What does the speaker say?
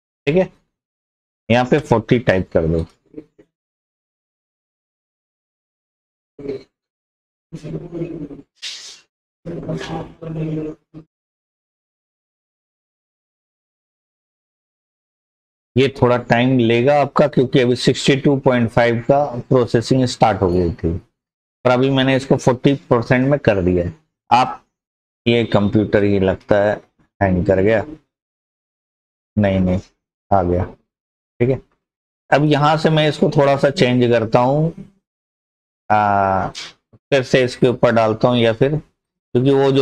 ठीक है, यहाँ पे 40 टाइप कर दो। ये थोड़ा टाइम लेगा आपका, क्योंकि अभी 62.5 का प्रोसेसिंग स्टार्ट हो गई थी, और अभी मैंने इसको 40% में कर दिया है। आप ये कंप्यूटर ये लगता है हैंग कर गया, नहीं आ गया। ठीक है, अब यहाँ से मैं इसको थोड़ा सा चेंज करता हूँ, फिर से इसके ऊपर डालता हूँ, या फिर क्योंकि वो जो